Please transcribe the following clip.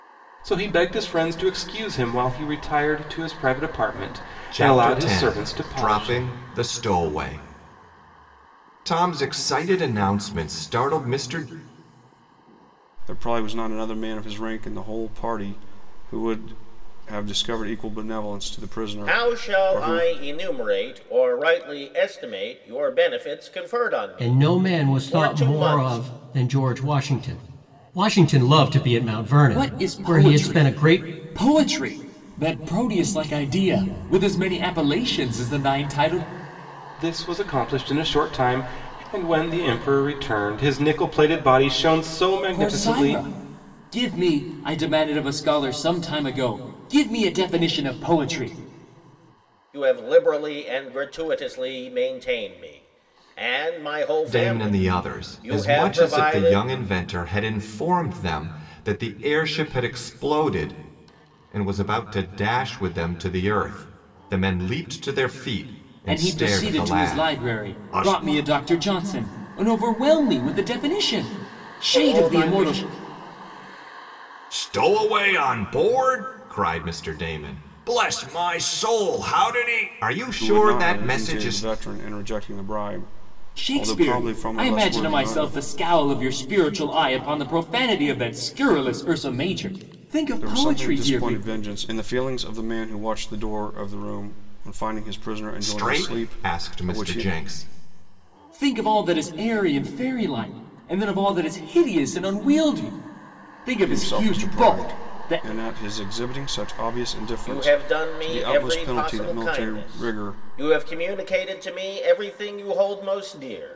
So he begged his friends to excuse him while he retired to his private apartment and allowed his servants to polish it. Dropping the stowaway. Tom's excited announcement startled Mr. There probably was not another man of his rank in the whole party who would have discovered equal benevolence to the prisoner. How shall I enumerate or rightly estimate your benefits conferred on me? And no man was thought more of than George Washington. Washington loved to be at Mount Vernon, where he had spent a great... Poetry! That Proteus-like idea, with as many appellations as the 9 titled... This was accomplished in a short time, and when the Emperor returned, his nickel-plated body shone so magnificently... Give me, I demanded of a scholar some time ago, give me a definition of poetry. You have liberally and gratuitously maintained me, and my whole family. Damon and the others, as much as if the young inventor had informed them that the airship had exploded and was about to dash with them to the earth. The men leaped to their feet and he proceeded to his library, brought me a Dr. Johnson, and overwhelmed me with the definition. Shade of the immortal... Stowaway on board? Cried Mr. Damon. Bless my soul, how did he... Are you sure that message is... veteran in rejecting the bribe. Shakespeare, I imagine to myself the scowl of your spiritual eye upon the profanity of that scurrilous Ursa Major. Think of poetry, dear. There was something vengeance in the feelings of the man who watched the door of the room when finding his prisoner enjoying sleep. Asked Mr. Jenks. Think of all that is airy and fairy-like, and then of all that is hideous and unwieldy. Think of his huge bulk. And at his exhibiting such obvious indifference to the utmost penalty that military rigor. You have communicated to me everything you hold most dear.